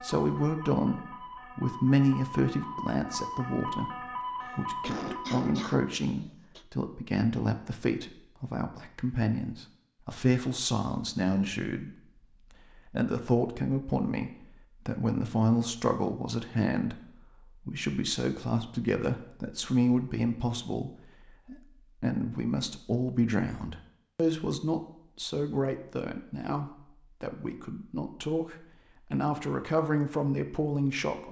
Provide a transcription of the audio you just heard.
So we worked on, with many a furtive glance at the water, which kept on encroaching till it began to lap the feet of our black companions. A fearful silence now ensued, and the thought came upon me that when the final struggle was at hand, we should be so clasped together that swimming would be impossible, and we must all be drowned. It was not so great, though, now that we could not talk, and after recovering from the appalling shock